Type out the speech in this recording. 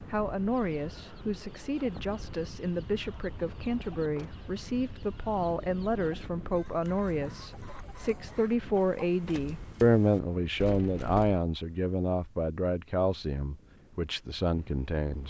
how Honorius, who succeeded Justus in the bishopric of Canterbury, received the pall and letters from Pope Honorius, 634 A.D. Experimentally shown that ions are given off by dried calcium, which the sun contains.